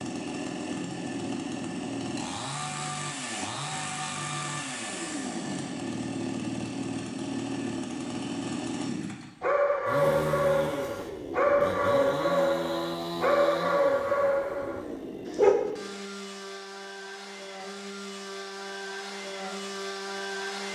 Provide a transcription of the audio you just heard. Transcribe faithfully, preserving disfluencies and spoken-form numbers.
(no speech)